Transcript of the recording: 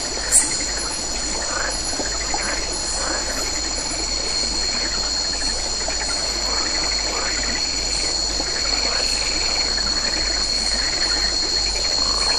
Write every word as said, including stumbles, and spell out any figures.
(no speech)